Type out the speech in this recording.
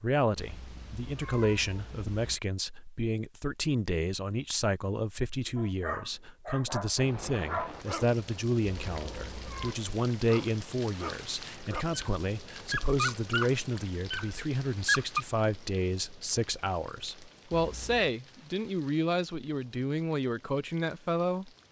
Reality: the intercalation of the Mexicans being 13 days on each cycle of 52 years, comes to the same thing as that of the Julian calendar, which is 1 day in 4 years, and consequently supposes the duration of the year to be 365 days, 6 hours. Well, say, didn't you realize what you were doing while you were coaching that fellow?